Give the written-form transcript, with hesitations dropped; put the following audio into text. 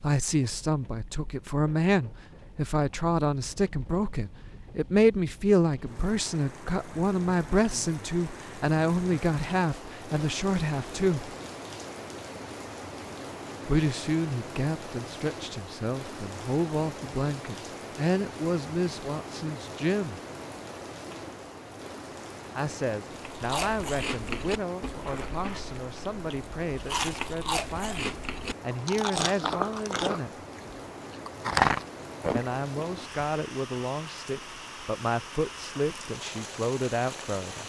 I see a stump, I took it for a man. If I trod on a stick and broke it, it made me feel like a person had cut one of my breaths in two, and I only got half, and the short half too. Pretty soon he gasped and stretched himself and hove off the blankets, and it was Miss Watson's Jim. I says, now I reckon the widow or the parson or somebody prayed that this bread would find me, and here it has gone and done it. And I most got it with a long stick, but my foot slipped and she floated out further.